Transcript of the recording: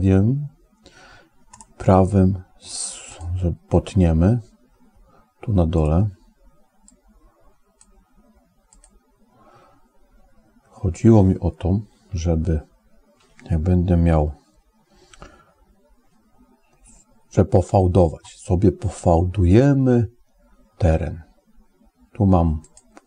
prawym potniemy tu na dole. Chodziło mi o to, żeby jak będę miał, że pofałdować, sobie pofałdujemy teren. Tu mam